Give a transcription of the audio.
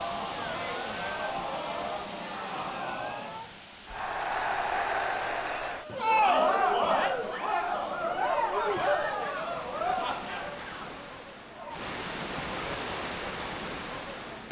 (no speech)